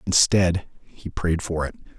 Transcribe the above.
Instead, he prayed for it.